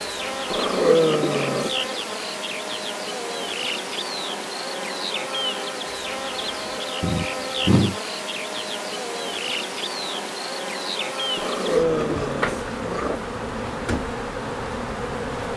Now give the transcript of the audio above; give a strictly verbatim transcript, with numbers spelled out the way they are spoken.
(no speech)